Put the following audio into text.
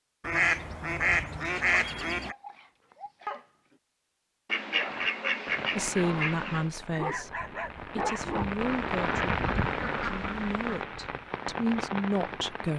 The scene on that man's face. It is for you, Gertrude. I know it. It means not go.